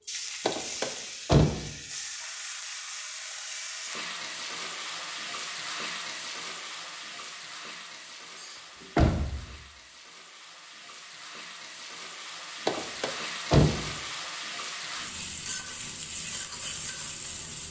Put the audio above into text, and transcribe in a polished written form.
(no speech)